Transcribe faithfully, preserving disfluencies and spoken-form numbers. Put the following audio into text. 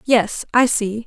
Yes, I see.